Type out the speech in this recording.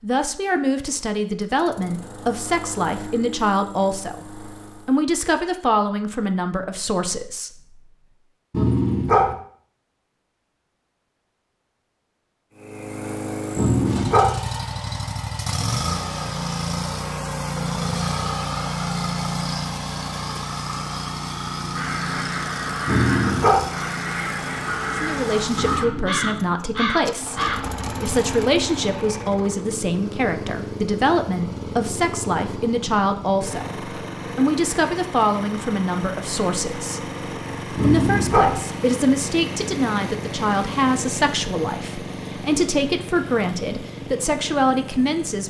Thus, we are moved to study the development of sex life in the child also, and we discover the following from a number of sources. Relationship to a person have not taken place. If such relationship was always of the same character, the development of sex life in the child also, and we discover the following from a number of sources. In the first place, it is a mistake to deny that the child has a sexual life, and to take it for granted that sexuality commences